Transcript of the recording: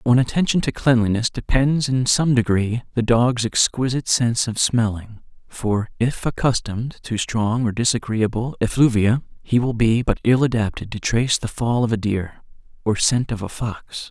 On attention to cleanliness depends in some degree the dog's exquisite sense of smelling, for if accustomed to strong or disagreeable effluvia, he will be but ill adapted to trace the fall of a deer or scent of a fox.